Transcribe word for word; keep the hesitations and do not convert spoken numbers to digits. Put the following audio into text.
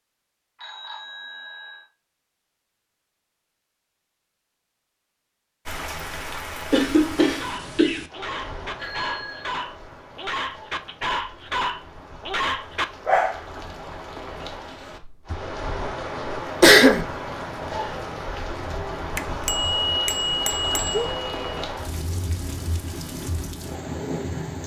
(no speech)